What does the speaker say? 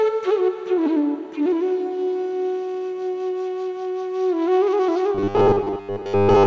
(no speech)